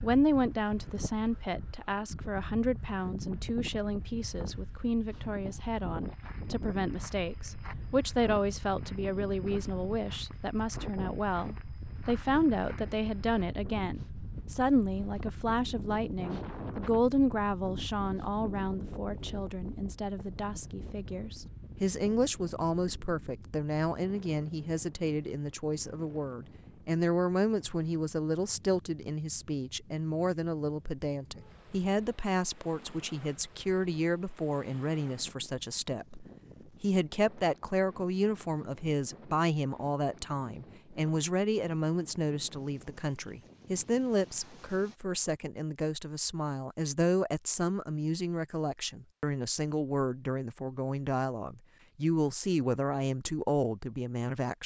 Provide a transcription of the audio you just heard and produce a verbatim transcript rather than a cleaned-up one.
When they went down to the sand pit to ask for a hundred pounds and two shilling pieces with Queen Victoria's head on, to prevent mistakes, which they'd always felt to be a really reasonable wish that must turn out well, they found out that they had done it again. Suddenly, like a flash of lightning, the golden gravel shone all round the four children instead of the dusky figures. His English was almost perfect, though now and again he hesitated in the choice of a word, and there were moments when he was a little stilted in his speech, and more than a little pedantic. He had the passports which he had secured a year before in readiness for such a step. He had kept that clerical uniform of his by him all that time, and was ready at a moment's notice to leave the country. His thin lips curved for a second in the ghost of a smile, as though at some amusing recollection. During a single word during the foregoing dialogue, you will see whether I am too old to be a man of action.